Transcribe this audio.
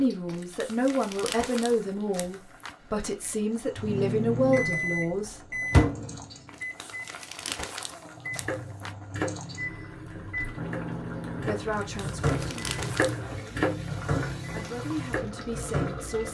rules that no one will ever know them all, but it seems that we live in a world of laws. Go through our transcript. And whether we happen to be saints or